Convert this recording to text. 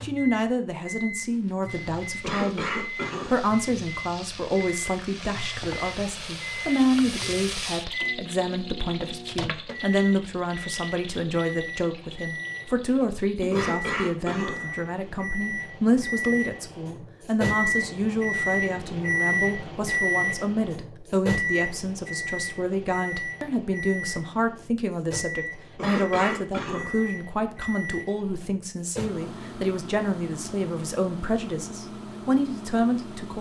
She knew neither the hesitancy nor the doubts of childhood. Her answers in class were always slightly dashed with audacity. The man with the glazed hat examined the point of his cue, and then looked around for somebody to enjoy the joke with him. For 2 or 3 days after the event of the dramatic company, Mliss was late at school, and the master's usual Friday afternoon ramble was for once omitted, owing to the absence of his trustworthy guide. Aaron had been doing some hard thinking on this subject, and had arrived at that conclusion quite common to all who think sincerely, that he was generally the slave of his own prejudices. When he determined to call